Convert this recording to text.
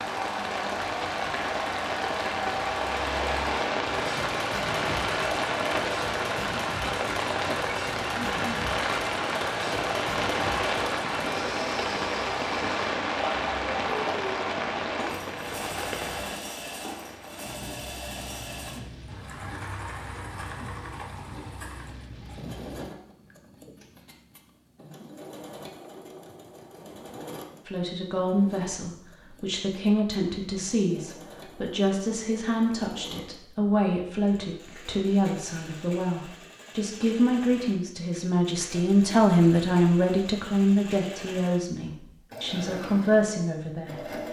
Floated a golden vessel, which the king attempted to seize, but just as his hand touched it, away it floated to the other side of the well. Just give my greetings to His Majesty and tell him that I am ready to claim the debt he owes me. Nations are conversing over there.